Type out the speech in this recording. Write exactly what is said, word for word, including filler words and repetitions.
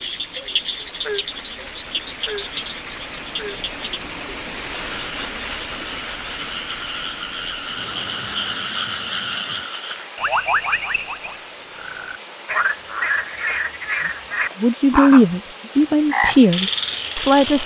Would you believe it? Even tears. Slightest